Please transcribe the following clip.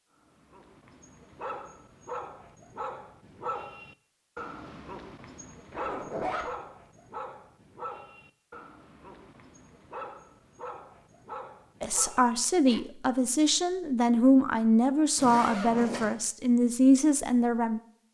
Our city, a physician than whom I never saw a better versed in diseases and their remedies.